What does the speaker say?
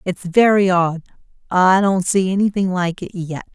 It's very odd. I don't see anything like it yet.